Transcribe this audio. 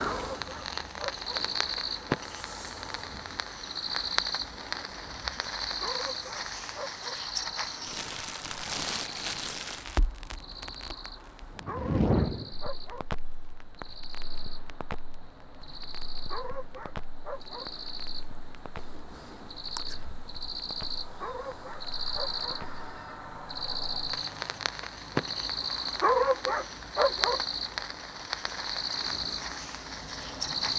(no speech)